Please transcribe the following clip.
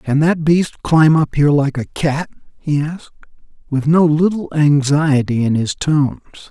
"Can that beast climb up here like a cat?" he asked, with no little anxiety in his tones.